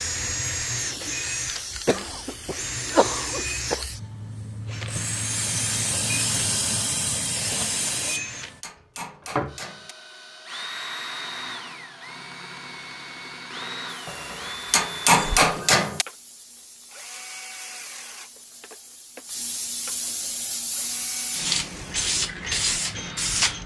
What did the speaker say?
(no speech)